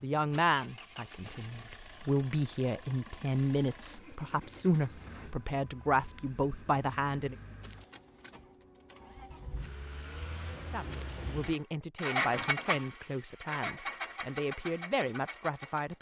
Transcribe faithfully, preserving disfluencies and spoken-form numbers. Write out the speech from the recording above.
The young man, I continued, will be here in ten minutes, perhaps sooner, prepared to grasp you both by the hand and... Some were being entertained by some friends close at hand, and they appeared very much gratified at